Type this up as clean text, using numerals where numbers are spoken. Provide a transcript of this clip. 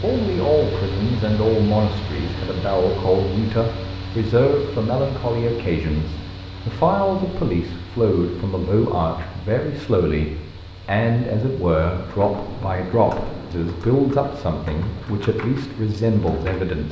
Formerly all prisons and all monasteries had a bell called neuter, reserved for melancholy occasions. The files of police flowed from the low arch very slowly, and, as it were, drop by drop, builds up something which at least resembles evidence.